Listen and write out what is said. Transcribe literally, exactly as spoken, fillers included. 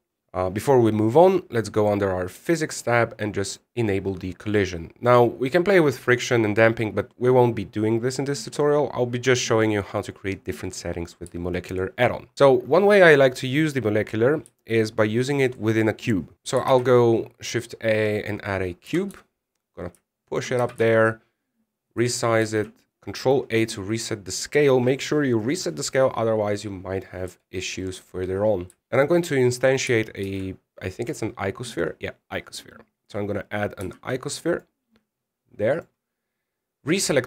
Uh, before we move on, let's go under our physics tab and just enable the collision. Now, we can play with friction and damping, but we won't be doing this in this tutorial. I'll be just showing you how to create different settings with the molecular add-on. So one way I like to use the molecular is by using it within a cube. So I'll go Shift A and add a cube. I'm gonna push it up there, resize it, Control A to reset the scale. Make sure you reset the scale, otherwise you might have issues further on. And I'm going to instantiate a, I think it's an icosphere. Yeah, icosphere. So I'm going to add an icosphere there. Reselect